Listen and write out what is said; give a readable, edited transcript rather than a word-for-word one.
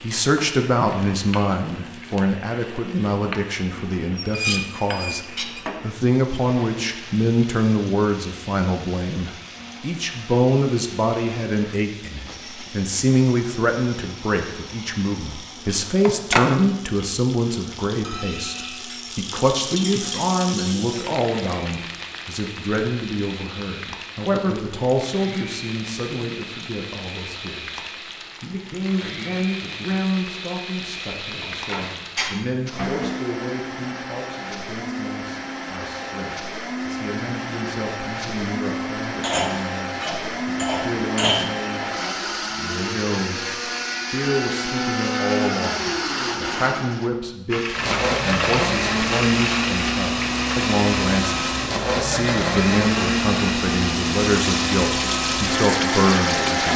He searched about in his mind for an adequate malediction for the indefinite cause, the thing upon which men turn the words of final blame. Each bone of his body had an ache in it, and seemingly threatened to break at each movement. His face turned to a semblance of gray paste. He clutched the youth's arm and looked all about him, as if dreading to be overheard. However, the tall soldier seemed suddenly to forget all his fears. He became again the grim, stalking specter of the soldier. The men forced their way through parts of the dense mass by strength. As he imagined himself passing near a crowd of animals, he could hear one say, "Here it goes." Fear was sweeping it all along. The cracking whips bit, and horses plunged and tugged. Headlong glances to see if the men were contemplating the letters of guilt. He felt burned